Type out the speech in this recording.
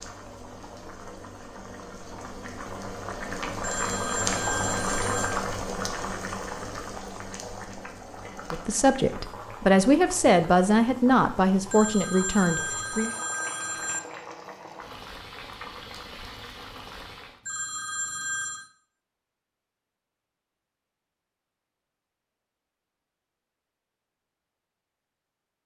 With the subject. But as we have said, Bazin had not, by his fortunate return,